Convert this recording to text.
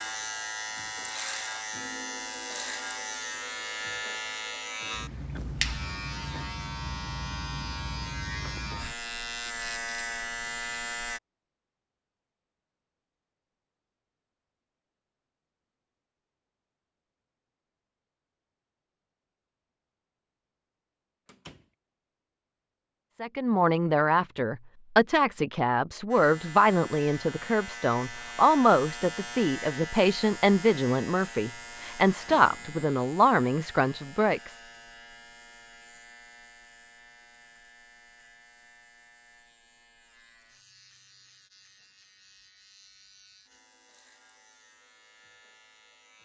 Second morning thereafter, a taxicab swerved violently into the curbstone almost at the feet of the patient and vigilant Murphy, and stopped with an alarming scrunch of brakes.